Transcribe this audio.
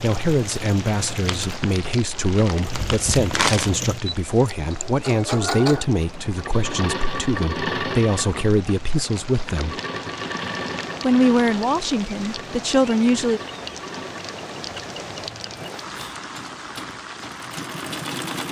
Now Herod's ambassadors made haste to Rome, but sent, as instructed beforehand, what answers they were to make to the questions put to them. They also carried the epistles with them. When we were in Washington, the children usually...